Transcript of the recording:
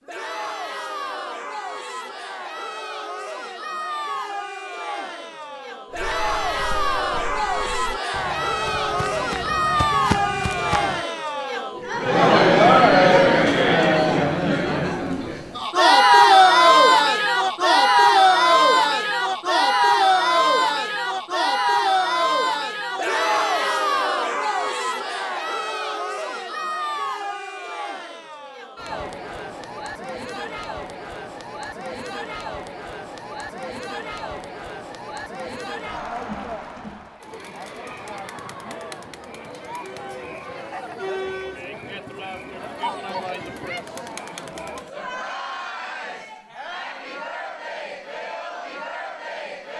(no speech)